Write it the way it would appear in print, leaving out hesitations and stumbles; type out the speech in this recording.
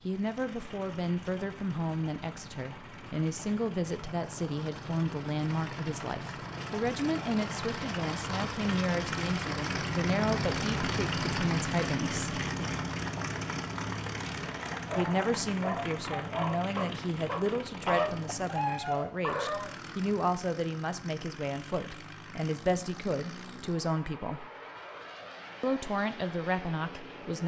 He had never before been further from home than Exeter, and his single visit to that city had formed the landmark of his life. The regiment in its swift advance now came nearer to the Antietam, the narrow but deep creek between its high banks. He had never seen one fiercer, and knowing that he had little to dread from the Southerners while it raged, he knew also that he must make his way on foot, and as best he could, to his own people. The slow torrent of the Rappahannock was